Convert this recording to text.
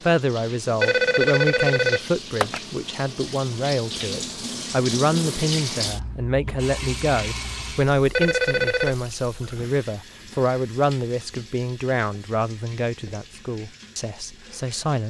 Further I resolved that when we came to the footbridge, which had but one rail to it, I would run the pinion to her and make her let me go, when I would instantly throw myself into the river, for I would run the risk of being drowned rather than go to that school. So silent.